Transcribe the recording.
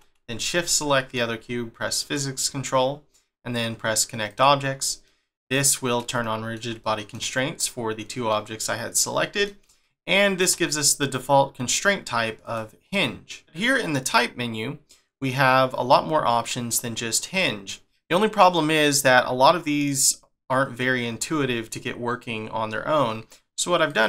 then shift select the other cube, press physics control, and then press connect objects. This will turn on rigid body constraints for the 2 objects I had selected, and this gives us the default constraint type of hinge. Here in the type menu, we have a lot more options than just hinge. The only problem is that a lot of these aren't very intuitive to get working on their own. So what I've done